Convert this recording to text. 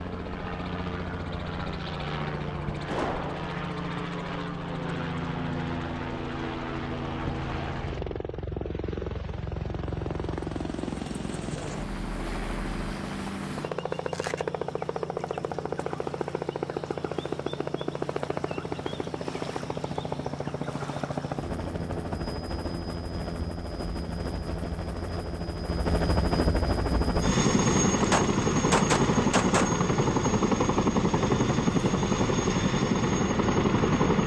(no speech)